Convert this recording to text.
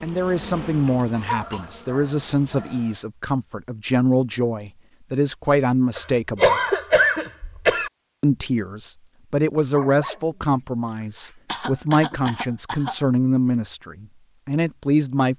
And there is something more than happiness. There is a sense of ease, of comfort, of general joy that is quite unmistakable. And tears, but it was a restful compromise with my conscience concerning the ministry, and it pleased my